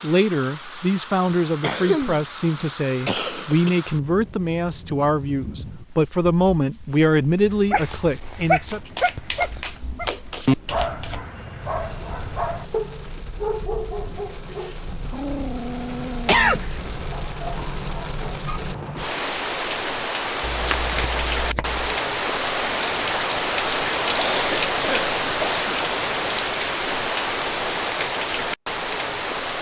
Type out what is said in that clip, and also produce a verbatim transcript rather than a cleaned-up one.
Later, these founders of the free press seem to say, "We may convert the mass to our views, but for the moment we are admittedly a clique, and except..."